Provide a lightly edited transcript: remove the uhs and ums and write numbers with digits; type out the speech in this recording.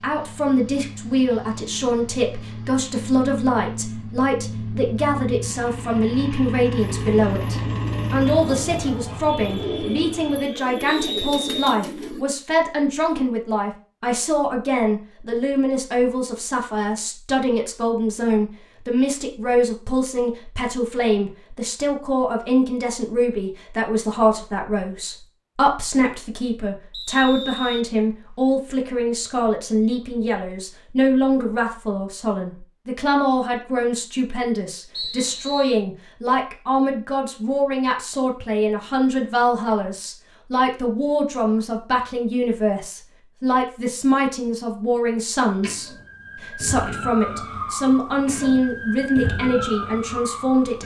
Out from the disked wheel at its shorn tip gushed a flood of light that gathered itself from the leaping radiance below it. And all the city was throbbing, beating with a gigantic pulse of life, was fed and drunken with life. I saw again the luminous ovals of sapphire studding its golden zone, the mystic rows of pulsing petal flame, the still core of incandescent ruby that was the heart of that rose. Up snapped the keeper, towered behind him, all flickering scarlets and leaping yellows, no longer wrathful or sullen. The clamour had grown stupendous, destroying, like armoured gods roaring at swordplay in 100 Valhallas, like the war drums of battling universe, like the smitings of warring suns. Sucked from it some unseen rhythmic energy and transformed it